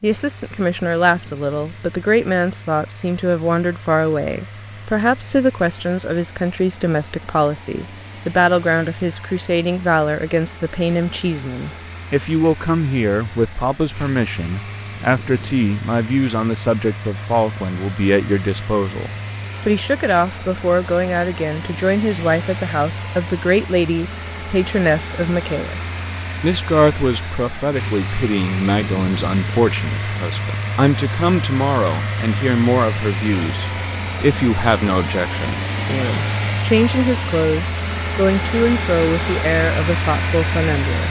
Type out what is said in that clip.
The Assistant Commissioner laughed a little, but the great man's thoughts seemed to have wandered far away, perhaps to the questions of his country's domestic policy, the battleground of his crusading valor against the Paynim Cheeseman. "If you will come here, with Papa's permission, after tea, my views on the subject of Falkland will be at your disposal." But he shook it off before going out again to join his wife at the house of the great lady patroness of Michaelis. Miss Garth was prophetically pitying Magdalen's unfortunate husband. "I'm to come tomorrow and hear more of her views, if you have no objection." Changing his clothes, going to and fro with the air of a thoughtful somnambulist.